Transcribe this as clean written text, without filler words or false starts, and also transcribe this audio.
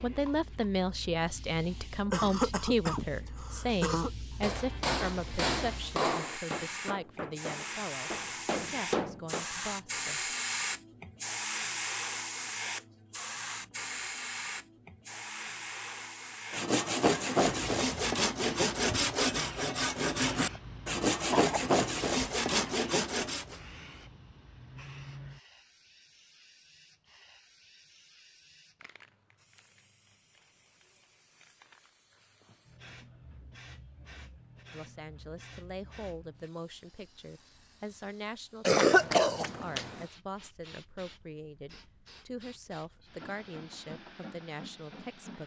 When they left the mill she asked Annie to come home to tea with her, saying, as if from a perception of her dislike for the young fellow, that Jack was going to Boston. Los Angeles to lay hold of the motion picture as our national treasure of art, as Boston appropriated to herself the guardianship of the national textbook